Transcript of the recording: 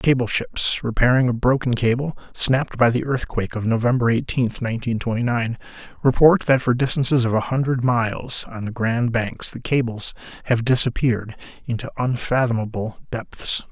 Cable ships, repairing a broken cable snapped by the earthquake of November 18, 1929, report that for distances of 100 miles on the Grand Banks, the cables have disappeared into unfathomable depths.